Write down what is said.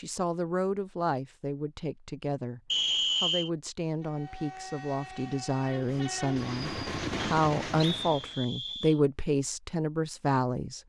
She saw the road of life they would take together, how they would stand on peaks of lofty desire in sunlight, how, unfaltering, they would pace tenebrous valleys